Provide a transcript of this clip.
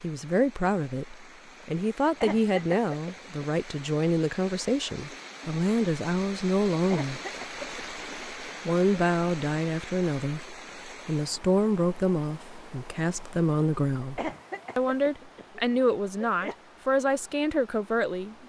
He was very proud of it, and he thought that he had now the right to join in the conversation. The land is ours no longer. One bough died after another, and the storm broke them off and cast them on the ground. I wondered. I knew it was not, for as I scanned her covertly,